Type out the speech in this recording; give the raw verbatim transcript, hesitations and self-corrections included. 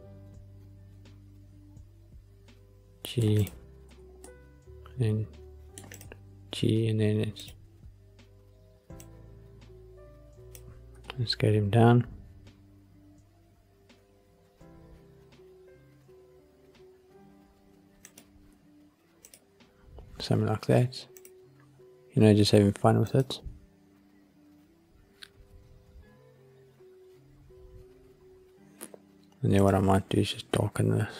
G and G, and then it's let's get him done. Something like that, you know, just having fun with it. And then what I might do is just darken this.